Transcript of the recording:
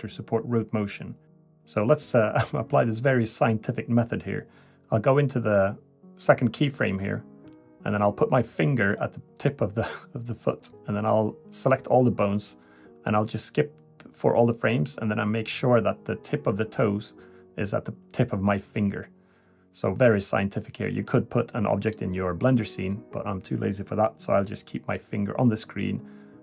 to support root motion. So let's apply this very scientific method here. I'll go into the second keyframe here, and then I'll put my finger at the tip of the foot, and then I'll select all the bones, and I'll just skip for all the frames, and then I make sure that the tip of the toes is at the tip of my finger. So very scientific here. You could put an object in your Blender scene, but I'm too lazy for that, so I'll just keep my finger on the screen